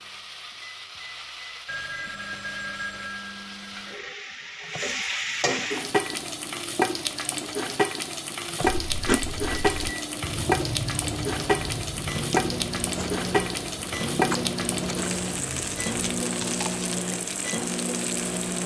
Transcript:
(no speech)